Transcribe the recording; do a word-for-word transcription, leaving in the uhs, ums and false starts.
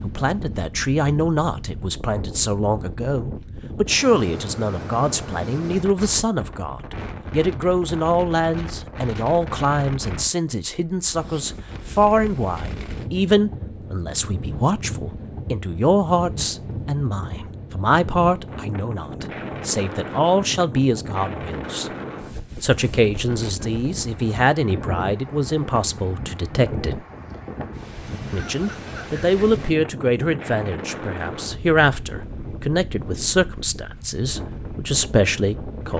Who planted that tree I know not, it was planted so long ago; but surely it is none of God's planting, neither of the Son of God. Yet it grows in all lands and in all climes, and sends its hidden suckers far and wide, even (unless we be watchful) into your hearts and mine. For my part, I know not, save that all shall be as God wills. Such occasions as these, if he had any pride, it was impossible to detect it. Mention that they will appear to greater advantage, perhaps, hereafter, connected with circumstances which especially call